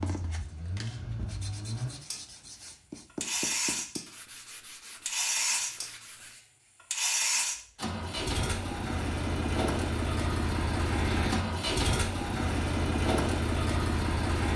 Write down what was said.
(no speech)